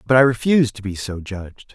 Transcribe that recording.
But I refused to be so judged.